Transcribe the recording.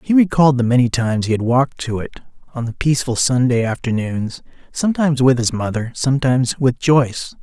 He recalled the many times he had walked to it on the peaceful Sunday afternoons, sometimes with his mother, sometimes with Joyce.